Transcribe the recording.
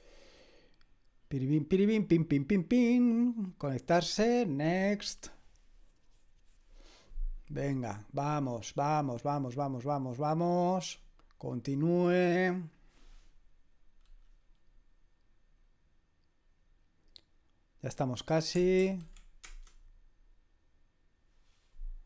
Piribim, piribim, pim, pim, pim, pim. Conectarse, next. Venga, vamos, vamos, vamos, vamos, vamos, vamos. Continúe. Ya estamos casi.